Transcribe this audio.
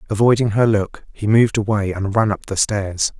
Avoiding her look, he moved away and ran up the stairs.